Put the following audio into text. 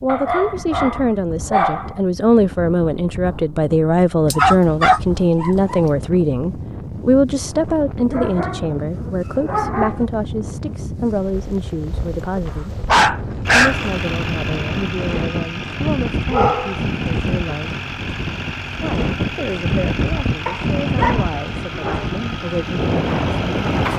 While the conversation turned on this subject and was only for a moment interrupted by the arrival of a journal that contained nothing worth reading, we will just step out into the antechamber, where cloaks, macintoshes, sticks, umbrellas, and shoes were deposited. In this moment of mother, revealing a one, who almost tired piece of her life. "Why, there is a pair of glasses that shows how wise," said the Latin, awaking from the past.